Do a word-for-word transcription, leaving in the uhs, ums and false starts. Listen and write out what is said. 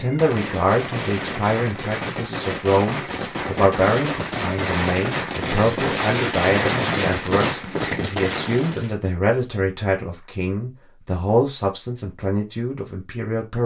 Tender regard to the expiring prejudices of Rome, the barbarian defying the maid, the purple, and the diadem of the emperors, as he assumed under the hereditary title of king the whole substance and plenitude of imperial